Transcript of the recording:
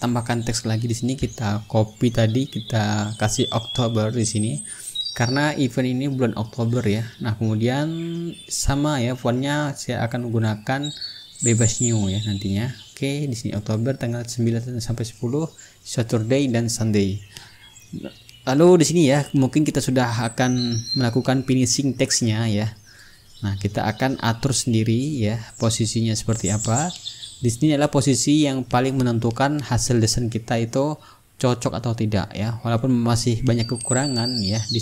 tambahkan teks lagi di sini, kita copy tadi, kita kasih Oktober di sini karena event ini bulan Oktober ya. Nah, kemudian sama ya, fontnya saya akan menggunakan bebas new ya nantinya. Oke, di sini Oktober tanggal 9 sampai 10, Saturday dan Sunday. Lalu di sini ya, mungkin kita sudah akan melakukan finishing teksnya ya. Nah, kita akan atur sendiri ya posisinya seperti apa. Di sini adalah posisi yang paling menentukan hasil desain kita itu cocok atau tidak ya. Walaupun masih banyak kekurangan ya.